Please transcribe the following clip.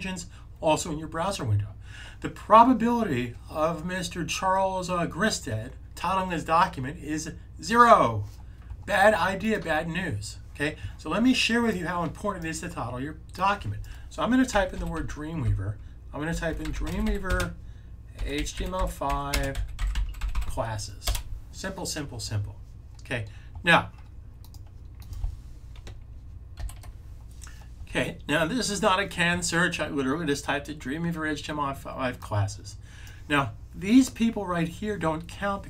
also in your browser window. The probability of Mr. Charles Gristed titling his document is 0. Bad idea, bad news. Okay, so let me share with you how important it is to title your document. So I'm going to type in the word Dreamweaver. I'm going to type in Dreamweaver HTML5 classes. Simple, simple, simple. Okay, now this is not a canned search. I literally just typed in Dreamweaver HTML5 classes. Now, these people right here don't count